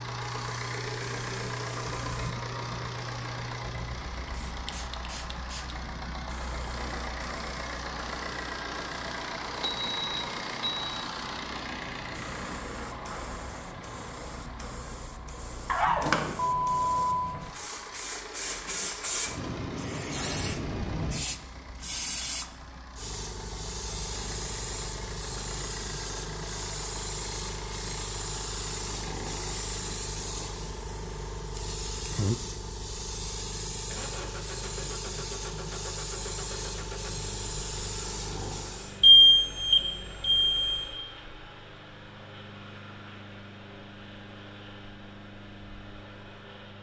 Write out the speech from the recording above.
(no speech)